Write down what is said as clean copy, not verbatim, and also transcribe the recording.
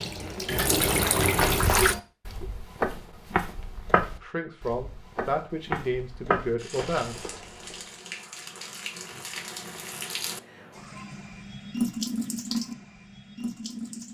shrinks from that which he deems to be good or bad.